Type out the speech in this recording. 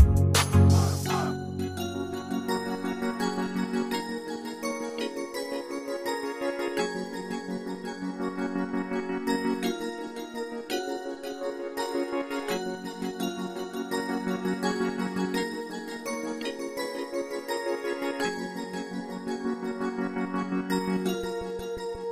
(no speech)